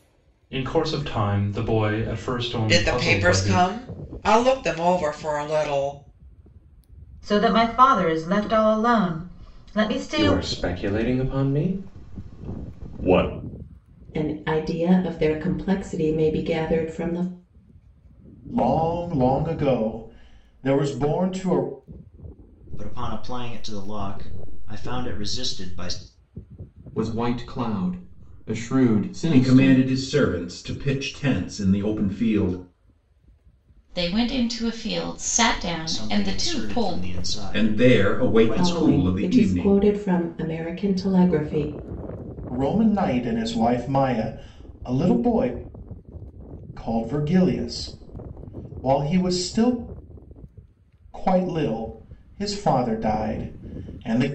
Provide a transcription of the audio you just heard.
In course of time, the boy, at first only Did the papers come? I'll look them over for a little. So that my father is left all alone. Let me stay. You are speculating upon me? What? An idea of their complexity may be gathered from the... Long, long ago, there was born to a... But upon applying it to the lock, I found it resisted by... Was White Cloud, a shrewd, sinister... He commanded his servants to pitch tents in the open field. They went into a field, sat down, and the two pulled. And there await the cool of the evening. Which is quoted from American Telegraphy. A Roman knight and his wife Maya, a little boy called Virgilius. While he was still quite little, his father died, and the